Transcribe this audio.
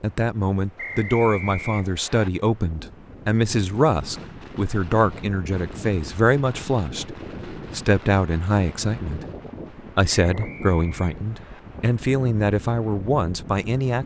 At that moment, the door of my father's study opened, and Mrs. Rusk, with her dark, energetic face very much flushed, stepped out in high excitement. I said, growing frightened, and feeling that if I were once by any